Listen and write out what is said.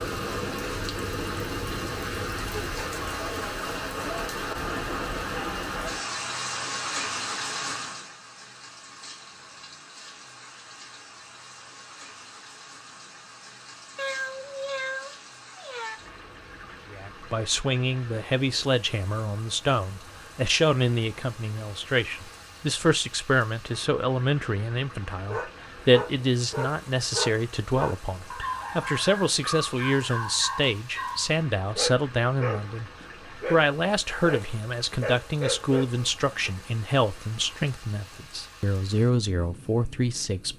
By swinging the heavy sledgehammer on the stone, as shown in the accompanying illustration. This first experiment is so elementary and infantile that it is not necessary to dwell upon it. After several successful years on the stage, Sandow settled down in London, where I last heard of him as conducting a school of instruction in health and strength methods. 000436